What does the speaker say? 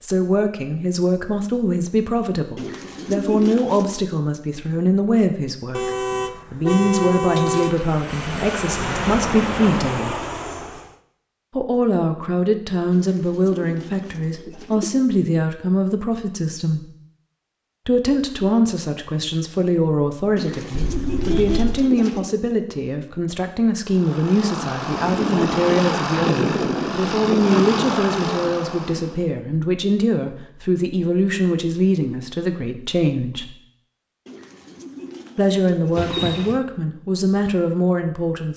So working, his work must always be profitable. Therefore no obstacle must be thrown in the way of his work. The means whereby his labour power can be exercised must be free to him. For all our crowded towns and bewildering factories are simply the outcome of the profit system. To attempt to answer such questions fully or authoritatively would be attempting the impossibility of constructing a scheme of a new society out of the materials of the old, before we knew which of those materials would disappear and which endure through the evolution which is leading us to the great change. Pleasure in the work by the workman was a matter of more importance